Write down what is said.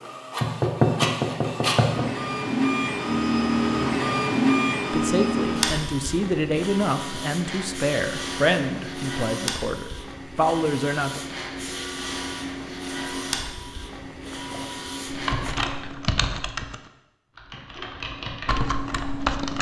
Safely, and to see that it ate enough and to spare. Friend, replied the porter, fowlers are not...